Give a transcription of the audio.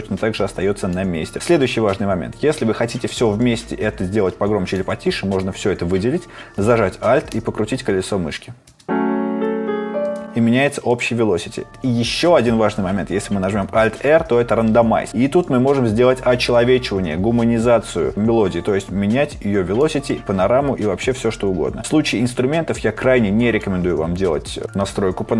точно так же остается на месте. Следующий важный момент. Если вы хотите все вместе это сделать погромче или потише, можно все это выделить, зажать Alt и покрутить колесо мышки. И меняется общий velocity. И еще один важный момент. Если мы нажмем Alt-R, то это рандомайз. И тут мы можем сделать очеловечивание, гуманизацию мелодии, то есть менять ее velocity, панораму и вообще все что угодно. В случае инструментов я крайне не рекомендую вам делать настройку панорамы.